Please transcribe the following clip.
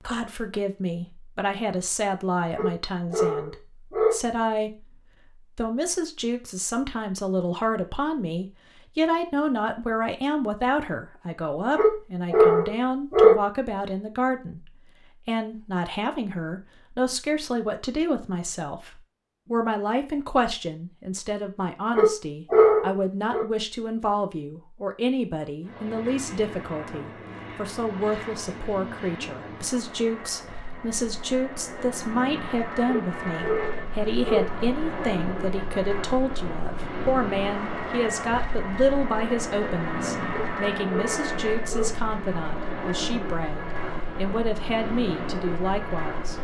God forgive me, but I had a sad lie at my tongue's end. Said I, though Mrs. Jewkes is sometimes a little hard upon me, yet I know not where I am without her. I go up, and I come down to walk about in the garden, and, not having her, know scarcely what to do with myself. Were my life in question, instead of my honesty, I would not wish to involve you, or anybody, in the least difficulty, for so worthless a poor creature. Mrs. Jewkes, this might have done with me, had he had anything that he could have told you of. Poor man, he has got but little by his openness, making Mrs. Jewkes his confidant, as she bragged, and would have had me to do likewise.